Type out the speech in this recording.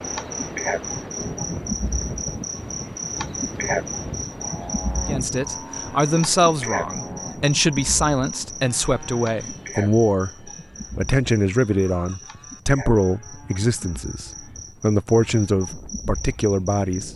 Against it are themselves wrong and should be silenced and swept away. In war, attention is riveted on temporal existences, on the fortunes of particular bodies.